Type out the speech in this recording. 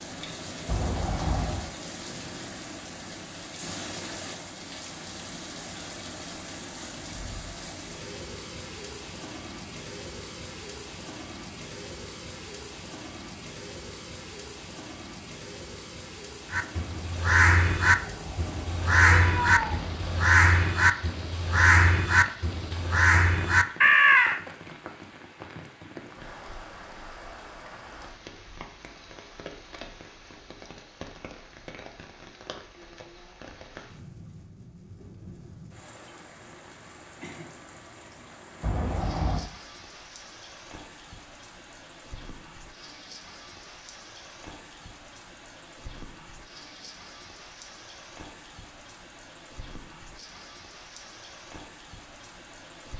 (no speech)